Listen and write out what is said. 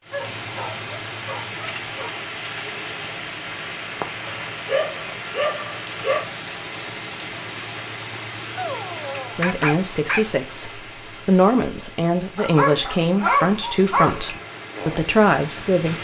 And 66. The Normans and the English came front to front, with the tribes living